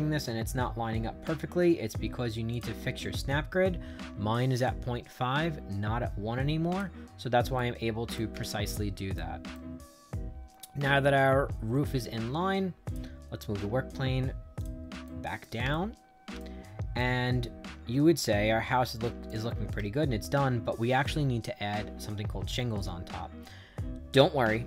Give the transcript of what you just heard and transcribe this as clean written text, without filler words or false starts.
this and it's not lining up perfectly, it's because you need to fix your snap grid. Mine is at 0.5, not at 1 anymore, so that's why I'm able to precisely do that. Now that our roof is in line, let's move the work plane back down, and you would say our house is looking pretty good and it's done, but we actually need to add something called shingles on top. Don't worry,